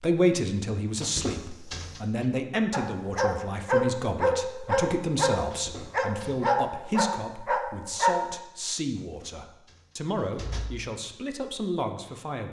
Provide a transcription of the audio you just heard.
They waited until he was asleep, and then they emptied the water of life from his goblet and took it themselves and filled up his cup with salt sea water. Tomorrow you shall split up some logs for firewood.